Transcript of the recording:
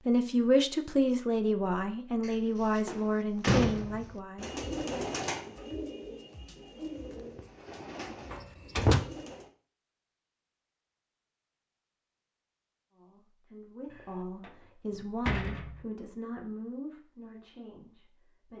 And if you wish to please Lady Y, and Lady Y's lord and king likewise, and with all is one who does not move nor change, but